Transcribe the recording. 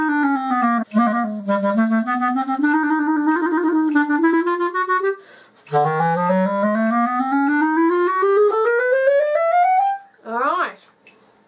(no speech)